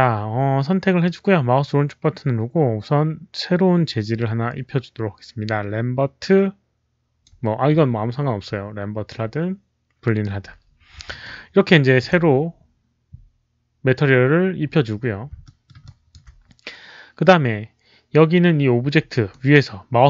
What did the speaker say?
선택을 해주고요. 마우스 오른쪽 버튼을 누르고 우선 새로운 재질을 하나 입혀주도록 하겠습니다. 램버트, 이건 아무 상관없어요. 램버트를 하든 블린을 하든 이렇게 이제 새로 매터리얼을 입혀주고요. 그 다음에 여기는 이 오브젝트 위에서 마우스